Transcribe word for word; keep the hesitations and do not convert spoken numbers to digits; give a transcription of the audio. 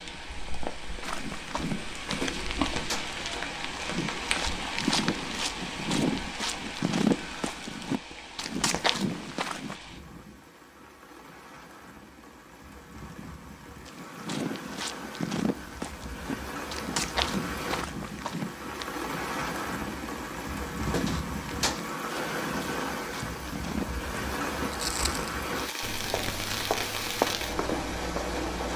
(no speech)